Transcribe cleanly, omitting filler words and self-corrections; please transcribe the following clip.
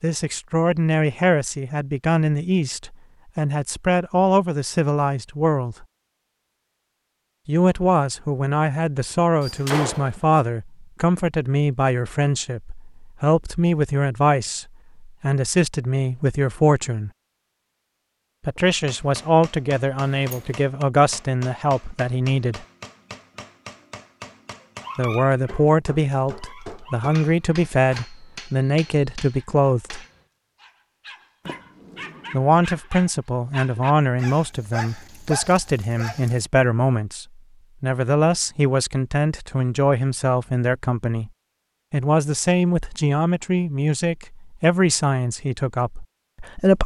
This extraordinary heresy had begun in the East and had spread all over the civilized world. You it was who, when I had the sorrow to lose my father, comforted me by your friendship, helped me with your advice, and assisted me with your fortune. Patricius was altogether unable to give Augustine the help that he needed. There were the poor to be helped, the hungry to be fed, the naked to be clothed. The want of principle and of honor in most of them disgusted him in his better moments. Nevertheless, he was content to enjoy himself in their company. It was the same with geometry, music, every science he took up. And